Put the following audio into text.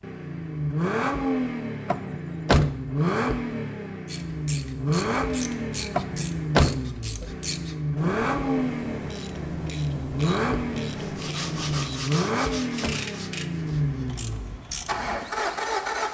(no speech)